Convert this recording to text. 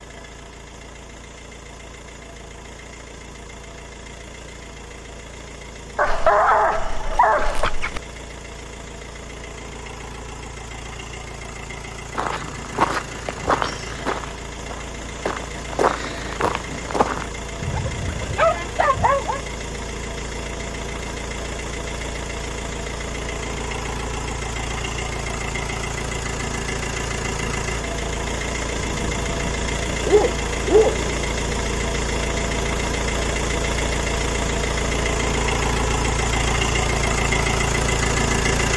(no speech)